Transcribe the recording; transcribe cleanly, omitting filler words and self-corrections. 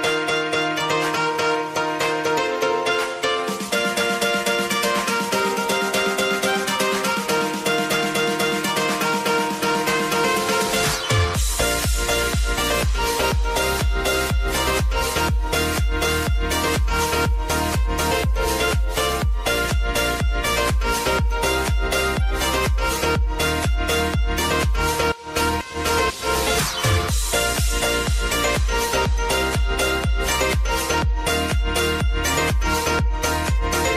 (no speech)